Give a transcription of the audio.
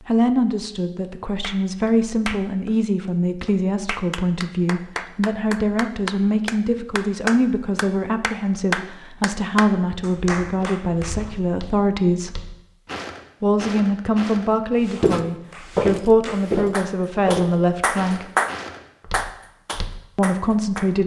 Helene understood that the question was very simple and easy from the ecclesiastical point of view, and that her directors were making difficulties only because they were apprehensive as to how the matter would be regarded by the secular authorities. Walsingham had come from Berkeley de Tolly to report on the progress of affairs on the left flank, one of concentrated